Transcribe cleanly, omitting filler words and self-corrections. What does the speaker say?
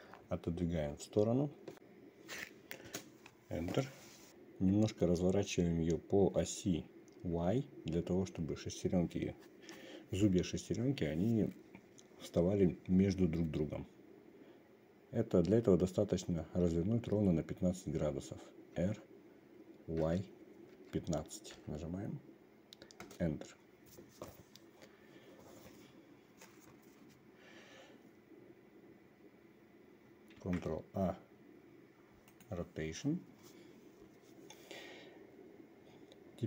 Отодвигаем в сторону. Enter. Немножко разворачиваем ее по оси Y, для того, чтобы шестеренки, зубья шестеренки, они вставали между друг другом. Для этого достаточно развернуть ровно на 15 градусов. R, Y, 15. Нажимаем. Enter. Ctrl-A, Rotation.